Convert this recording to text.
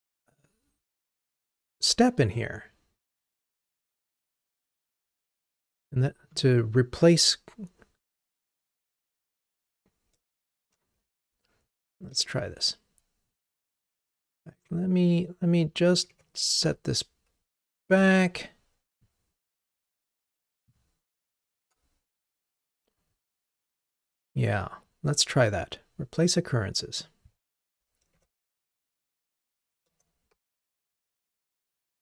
step in here. And that to replace, let's try this. Let me just set this back. Yeah, let's try that. Replace occurrences.